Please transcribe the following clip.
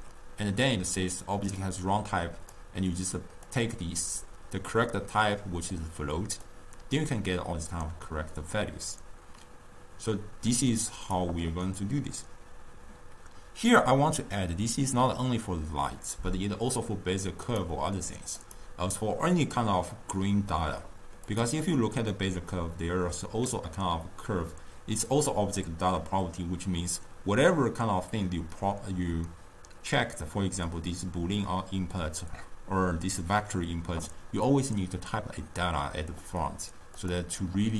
and then it says object has wrong type, and you just take the correct type, which is float, then you can get all the time correct values. So this is how we are going to do this. Here I want to add, this is not only for lights, but it also for Bezier curve or other things, as for any kind of green data. Because if you look at the Bezier curve, there is also a kind of curve. It's also object data property, which means whatever kind of thing you checked, for example, this Boolean input or this vector input, you always need to type a data at the front, so that to really